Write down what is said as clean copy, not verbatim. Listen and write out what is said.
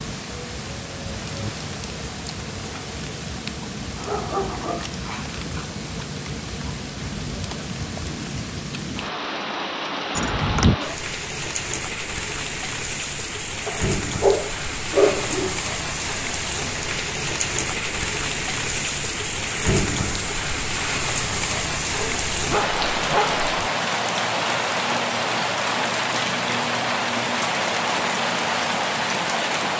(no speech)